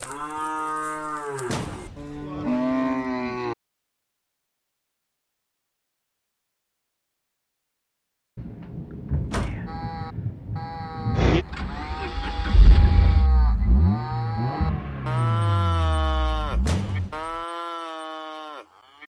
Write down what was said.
(no speech)